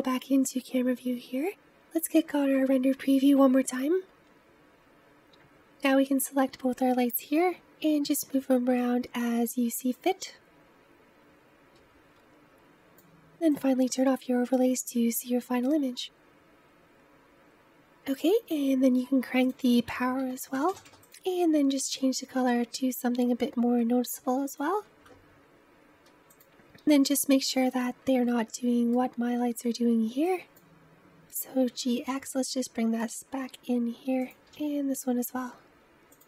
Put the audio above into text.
Back into camera view here. Let's kick on our render preview one more time. Now we can select both our lights here and just move them around as you see fit. Then finally turn off your overlays to see your final image. Okay, and then you can crank the power as well. And then just change the color to something a bit more noticeable as well. Then just make sure that they're not doing what my lights are doing here. So GX, let's just bring that back in here, and this one as well.